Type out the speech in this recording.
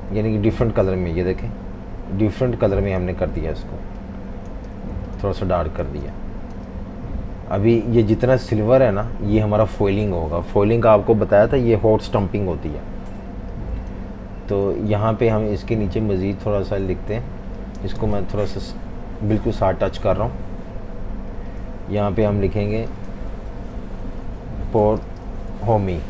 यानी कि different colour में, ये देखें डिफरेंट कलर में हमने कर दिया, इसको थोड़ा सा डार्क कर दिया। अभी ये जितना सिल्वर है ना, ये हमारा फॉइलिंग होगा। फॉइलिंग का आपको बताया था, ये हॉट स्टम्पिंग होती है। तो यहाँ पे हम इसके नीचे मज़ीद थोड़ा सा लिखते हैं, इसको मैं थोड़ा सा बिल्कुल साथ टच कर रहा हूँ। यहाँ पे हम लिखेंगे फॉर होमी,